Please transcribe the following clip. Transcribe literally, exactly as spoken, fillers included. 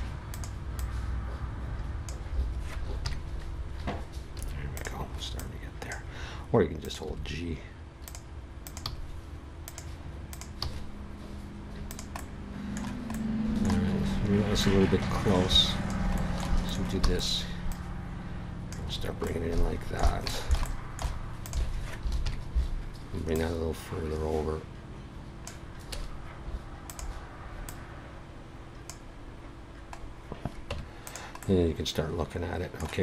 There we go, starting to get there. Or you can just hold G. It's a little bit close, so do this. Start bringing it in like that. And bring that a little further over. And you can start looking at it. Okay.